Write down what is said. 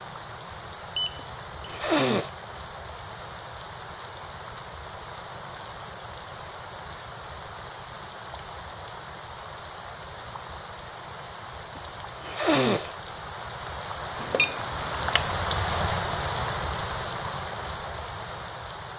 (no speech)